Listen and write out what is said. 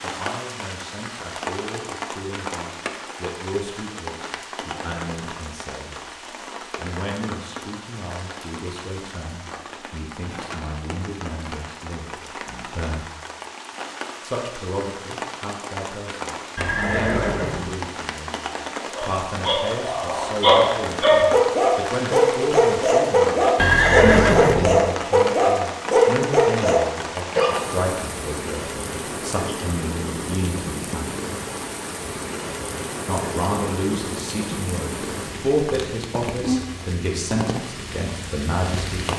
I have sent a call to let your sweet voice be animated and say, and when your speaking eye to this way turn, methinks my wounded members live and burn. Such prerogative hath thou person, Parthenopeus was so lovely and fair, that when her children were such communion unity not rather lose the seat and word, forfeit his office, than give sentence against the majesty of